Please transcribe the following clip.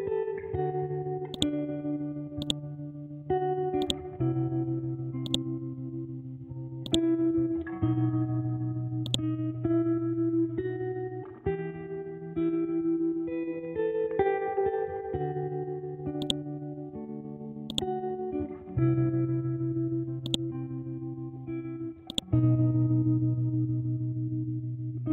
(no speech)